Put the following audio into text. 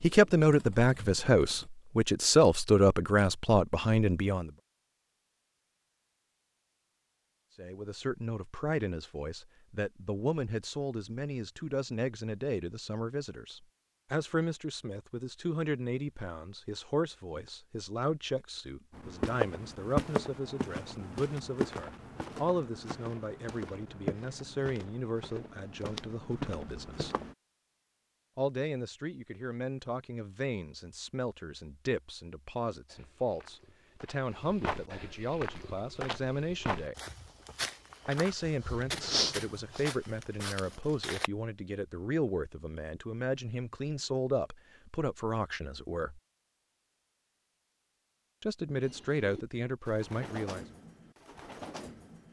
He kept the note at the back of his house, which itself stood up a grass plot behind and beyond the say, with a certain note of pride in his voice, that the woman had sold as many as 24 eggs in a day to the summer visitors. As for Mr. Smith, with his 280 pounds, his hoarse voice, his loud check suit, his diamonds, the roughness of his address, and the goodness of his heart, all of this is known by everybody to be a necessary and universal adjunct to the hotel business. All day in the street you could hear men talking of veins and smelters and dips and deposits and faults. The town hummed with it like a geology class on examination day. I may say in parentheses that it was a favorite method in Mariposa if you wanted to get at the real worth of a man to imagine him clean sold up, put up for auction as it were. Just admitted straight out that the enterprise might realize